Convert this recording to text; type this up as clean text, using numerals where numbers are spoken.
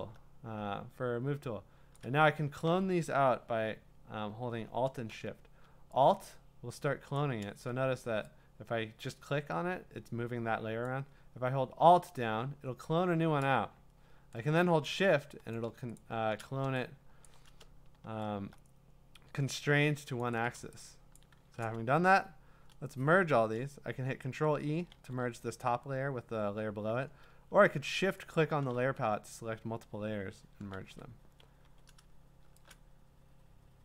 for move tool. And now I can clone these out by holding Alt and Shift. Alt will start cloning it. So notice that if I just click on it, it's moving that layer around. If I hold Alt down, it'll clone a new one out. I can then hold Shift and it'll clone it constrained to one axis. So having done that, let's merge all these. I can hit Control E to merge this top layer with the layer below it. Or I could shift click on the layer palette to select multiple layers and merge them.